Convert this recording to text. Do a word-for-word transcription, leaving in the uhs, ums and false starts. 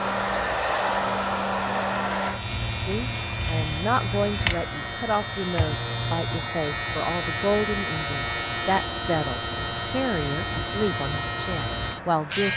See? I am not going to let you cut off your nose to spite your face for all the gold in England. That's settled. Terrier asleep on his chest, while Dick